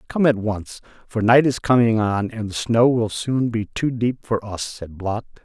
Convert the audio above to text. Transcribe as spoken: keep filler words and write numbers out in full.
Come at once, for night is coming on, and the snow will soon be too deep for us," said Blot.